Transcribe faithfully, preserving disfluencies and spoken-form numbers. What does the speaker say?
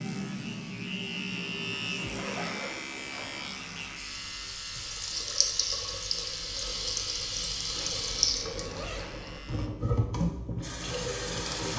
(no speech)